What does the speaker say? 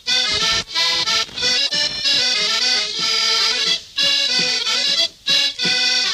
(no speech)